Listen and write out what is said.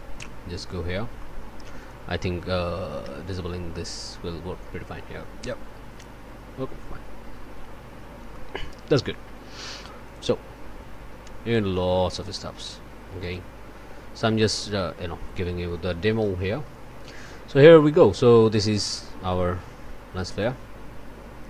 Just go here. I think disabling this will work pretty fine here. Yep. Okay, fine. That's good. So here lots of stuffs. Okay, so I'm just giving you the demo here. So here we go. So this is our lens flare.